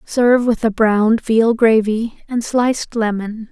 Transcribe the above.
Serve with a browned veal gravy and sliced lemon.